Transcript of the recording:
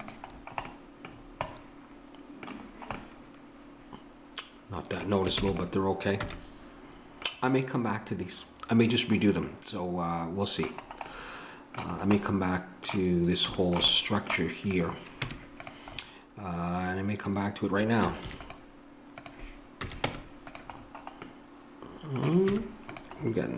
Not that noticeable, but they're okay. I may come back to these. I may just redo them, so we'll see. I may come back to this whole structure here. And I may come back to it right now. I'm getting